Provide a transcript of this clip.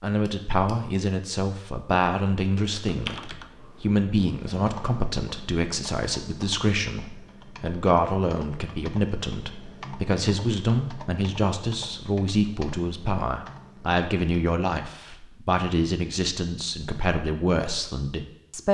Unlimited power is in itself a bad and dangerous thing. Human beings are not competent to exercise it with discretion, and God alone can be omnipotent, because His wisdom and His justice are always equal to His power. I have given you your life, but it is in existence incomparably worse than